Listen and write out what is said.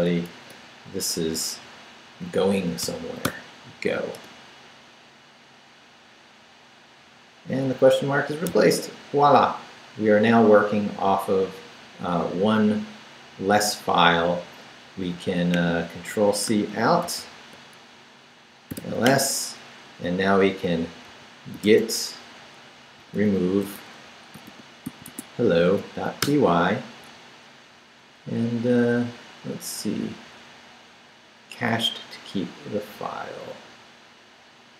This is going somewhere. Go. And the question mark is replaced. Voila! We are now working off of one less file. We can Control-C out, ls, and now we can git remove hello.py, and let's see, cached to keep the file.